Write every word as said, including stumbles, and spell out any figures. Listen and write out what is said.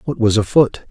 What was afoot?